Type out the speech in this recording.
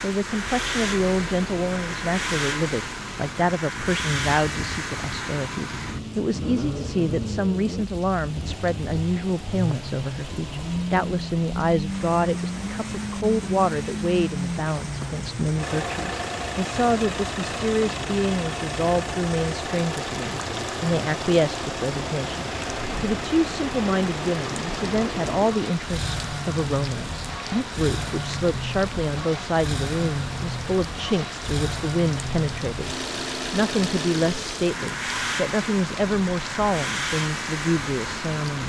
With the complexion of the old gentlewoman was naturally livid, like that of a person vowed to secret austerity. It was easy to see that some recent alarm had spread an unusual paleness over her features. Doubtless in the eyes of God it was the cup of cold water that weighed in the balance against many virtues. They saw that this mysterious being was resolved to remain a stranger to them, and they acquiesced with resignation. To the two simple-minded women, this event had all the interest of a romance. That roof, which sloped sharply on both sides of the room, was full of chinks through which the wind penetrated. Nothing could be less stately, yet nothing was ever more solemn than this lugubrious ceremony.